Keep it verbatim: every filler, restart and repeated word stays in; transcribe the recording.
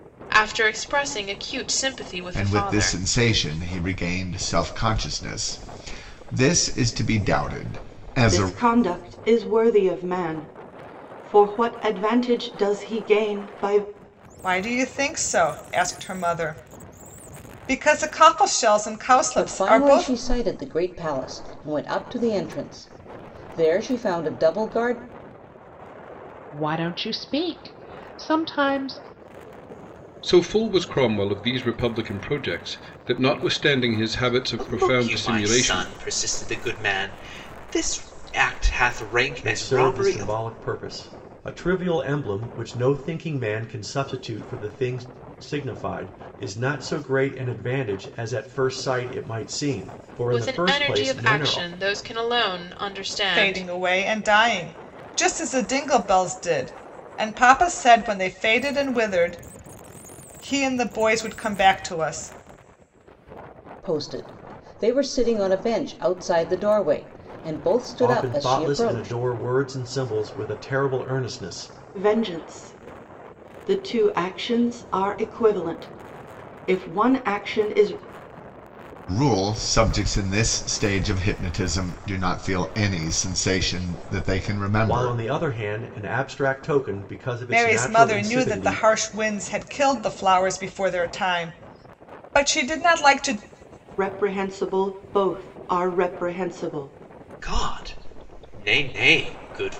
after expressing acute sympathy with the father. And with this sensation he regained self-consciousness. This is to be doubted. As this conduct is worthy of man. For what advantage does he gain by... Why do you think so? Asked her mother. Because the cockle shells and cowslips are both... Finally she sighted the great palace and went up to the entrance. There she found a double guard... Why don't you speak? Sometimes... So full was Cromwell of these republican projects, that notwithstanding his habits of but profound look you, dissimulation... my son, persisted the good man, this act hath rank as robbery of... symbolic purpose, a trivial emblem which no thinking man can substitute for the things signified, is not so great an advantage as at first sight it might seem. For with in the first an energy place, of action, those can alone understand. Fading away and dying, just as the dingle bells did. And Papa said when they faded and withered, he and the boys would come back to us. Posted. They were sitting on a bench outside the doorway, and both stood Often up as she approached. And adore words and symbols with a terrible earnestness. Vengeance. The two actions are equivalent. If one action is... Rule, subjects in this stage of hypnotism do not feel any sensation that they can remember. While on the other hand, an abstract token, because of its Mary's natural mother insipidity, knew that the harsh winds had killed the flowers before their time. But she did not like to... Reprehensible, both are reprehensible. God! Nay, nay, good